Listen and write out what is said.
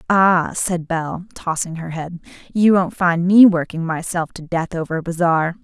"Ah," said Belle, tossing her head, "you won't find me working myself to death over a bazaar.